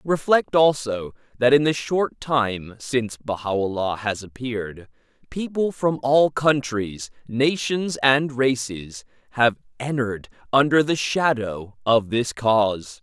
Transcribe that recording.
Reflect also that in the short time since Baha'u'llah has appeared, people from all countries, nations, and races have entered under the shadow of this cause.